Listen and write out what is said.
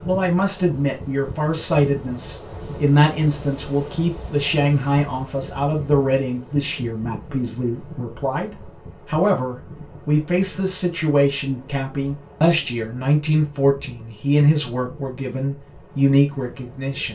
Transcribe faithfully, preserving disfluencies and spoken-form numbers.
Well, I must admit, your farsightedness in that instance will keep the Shanghai office out of the red ink this year, Matt Peasley replied. However, we faced this situation, Cappy. Last year, nineteen fourteen, he and his work were given unique recognition.